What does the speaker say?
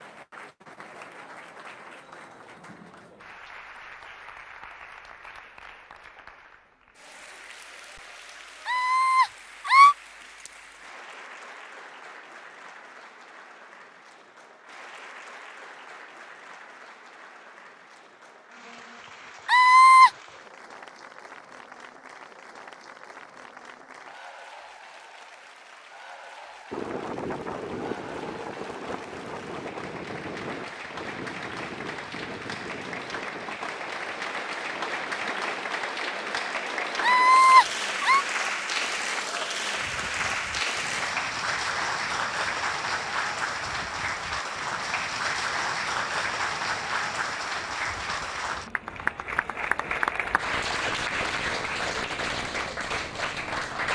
(no speech)